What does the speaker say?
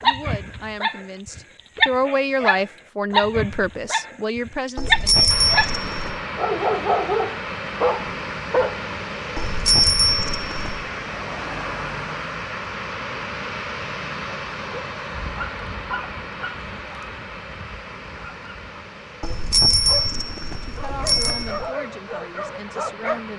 You would, I am convinced, throw away your life for no good purpose. Will your presence to cut off the Roman origin parties and to surround